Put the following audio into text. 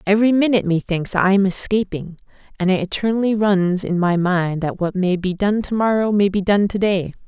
Every minute methinks I am escaping, and it eternally runs in my mind that what may be done tomorrow may be done today.